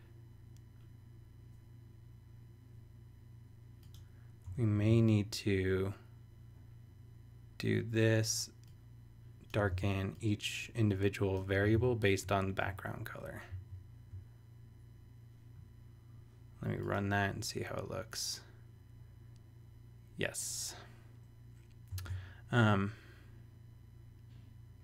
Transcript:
We may need to do this, darken each individual variable based on the background color. Let me run that and see how it looks. Yes.